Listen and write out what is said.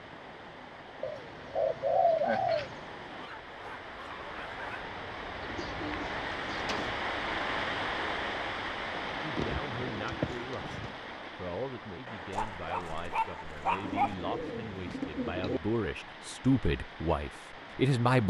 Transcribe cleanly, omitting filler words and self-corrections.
Not too rough. For all it may be gained by a wise governor, may be lost and wasted by a boorish, stupid wife. It is my